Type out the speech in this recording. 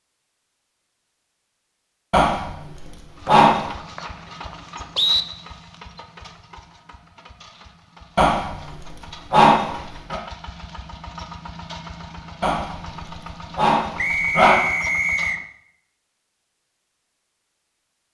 (no speech)